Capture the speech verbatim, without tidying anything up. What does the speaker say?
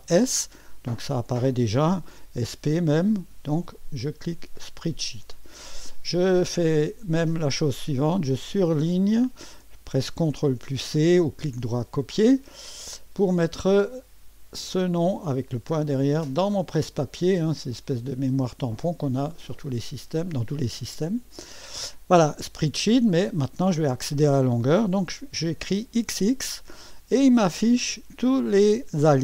S, donc ça apparaît déjà, S P même, donc je clique Spreadsheet. Je fais même la chose suivante, je surligne, je presse contrôle plus C ou clic droit copier pour mettre ce nom avec le point derrière dans mon presse-papier, hein, c'est l'espèce de mémoire tampon qu'on a sur tous les systèmes, dans tous les systèmes. Voilà, Spreadsheet, mais maintenant je vais accéder à la longueur, donc j'écris X X et il m'affiche tous les alias.